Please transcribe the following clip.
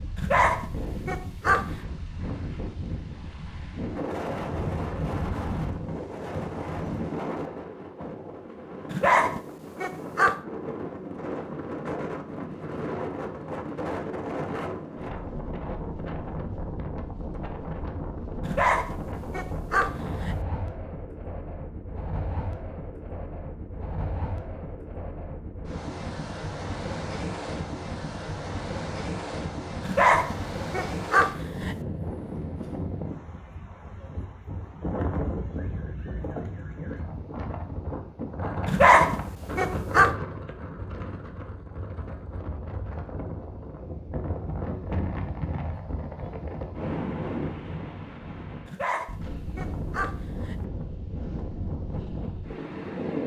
(no speech)